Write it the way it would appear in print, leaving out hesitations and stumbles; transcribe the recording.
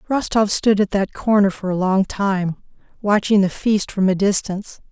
Rostov stood at that corner for a long time, watching the feast from a distance.